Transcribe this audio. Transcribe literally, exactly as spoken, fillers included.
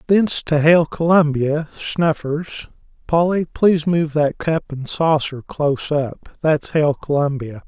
Thence to Hail Columbia, Snuffers. Polly, please move that cup and saucer close up. That's Hail Columbia.